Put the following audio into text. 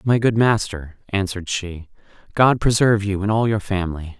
"My good master," answered she, "God preserve you and all your family."